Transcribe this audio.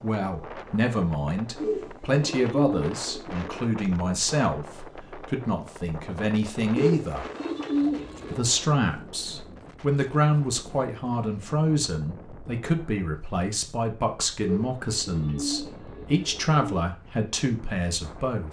Well, never mind. Plenty of others, including myself, could not think of anything either. The straps. When the ground was quite hard and frozen, they could be replaced by buckskin moccasins. Each traveller had 2 pairs of both.